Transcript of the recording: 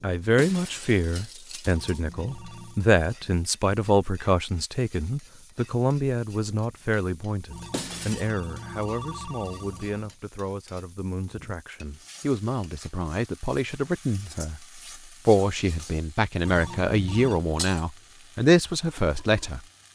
"I very much fear," answered Nicholl, "that, in spite of all precautions taken, the Columbiad was not fairly pointed. An error, however small, would be enough to throw us out of the moon's attraction." He was mildly surprised that Polly should have written her, for she had been back in America a year or more now, and this was her first letter.